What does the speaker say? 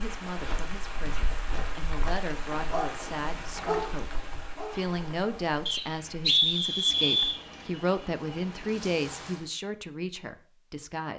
his mother from his prison, and the letter brought her a sad, sweet hope. Feeling no doubts as to his means of escape, he wrote that within 3 days he was sure to reach her, disguised.